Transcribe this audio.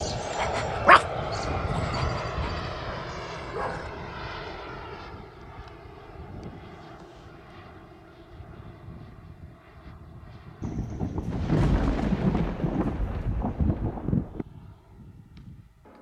(no speech)